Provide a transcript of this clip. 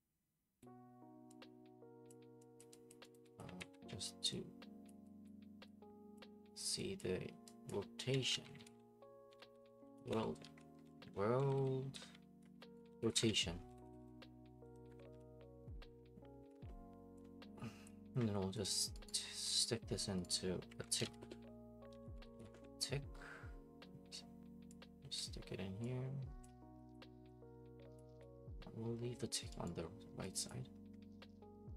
just to see the rotation. World rotation. And then I'll just stick this into a tick. Stick it in here. We'll leave the tick on the right side.